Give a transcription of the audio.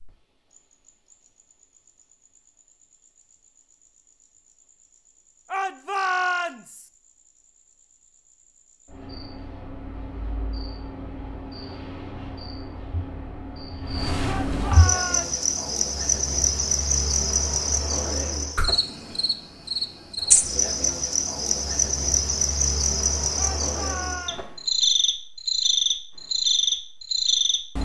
Advance!